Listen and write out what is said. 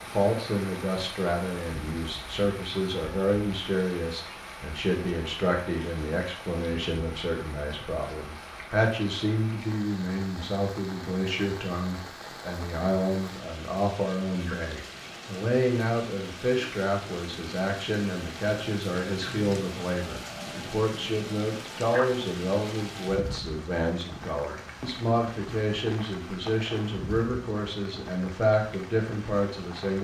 Faults in the dust strata and used surfaces are very mysterious and should be instructive in the explanation of certain ice problems. Patches seem to be remaining south of the glacier tongue and the island and off our own bay. The laying out of the fish trap was his action, and the catches are his field of labor. Reports should note colors and relative widths of bands of color. Modifications and positions of river courses and the fact of different parts of the same